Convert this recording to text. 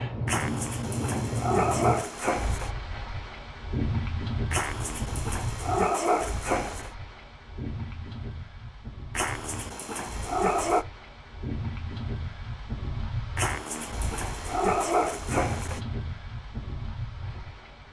(no speech)